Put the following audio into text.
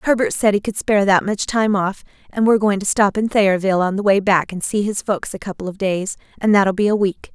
Herbert said he could spare that much time off, and we're going to stop in Thayerville on the way back and see his folks a couple of days, and that'll be a week.